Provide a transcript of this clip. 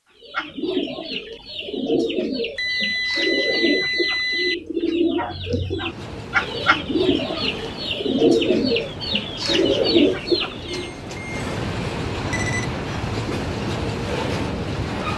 (no speech)